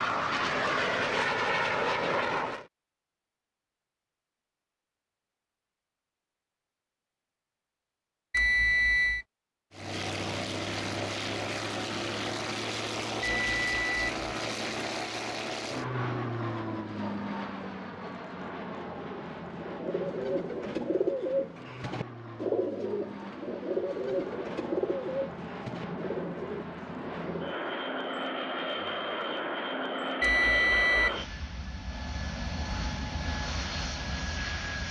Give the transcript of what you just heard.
(no speech)